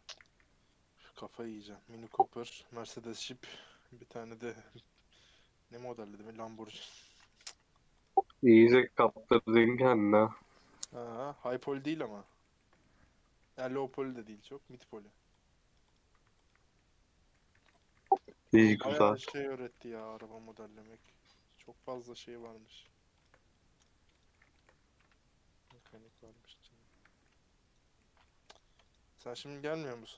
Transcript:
Kafayı yiyeceğim. Mini Cooper, Mercedes Jeep, bir tane de ne model dedim, Lamborghini. İyice kaptırdın kendine. High poly değil ama. Yani low poly de değil çok, mid poly. İyi güzel. Bayağı şey öğretti ya araba modellemek. Çok fazla şey varmış. Mekanik varmış. Sen şimdi gelmiyor musun?